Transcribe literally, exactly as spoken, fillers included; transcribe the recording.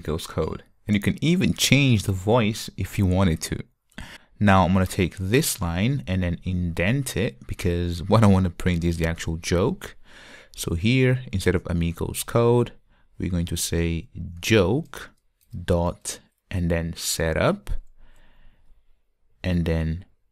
Ghost Code. And you can even change the voice if you wanted to. Now I'm going to take this line and then indent it, because what I want to print is the actual joke. So here, instead of Amigos Code, we're going to say joke dot and then setup and then